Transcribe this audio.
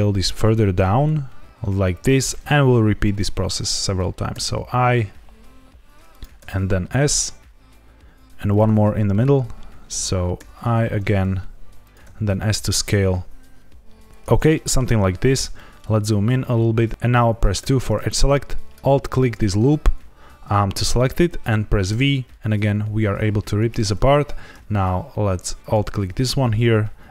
build this further down like this, and we'll repeat this process several times. So I, and then S, and one more in the middle. So I again, and then S to scale. Okay, something like this. Let's zoom in a little bit, and now press 2 for edge select. Alt click this loop to select it, and press V, and again we are able to rip this apart. Now let's alt click this one here